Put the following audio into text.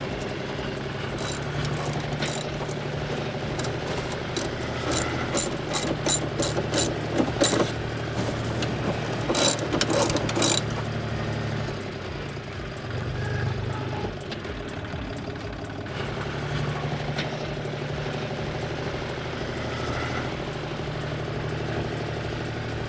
(no speech)